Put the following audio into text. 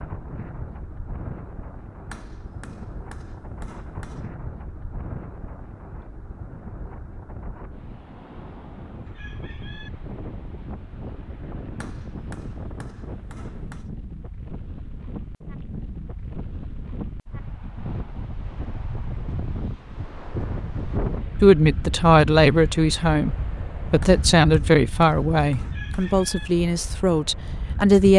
To admit the tired labourer to his home, but that sounded very far away. Convulsively in his throat, under the